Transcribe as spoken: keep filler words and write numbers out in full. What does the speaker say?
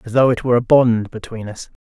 as though it were a bond between us.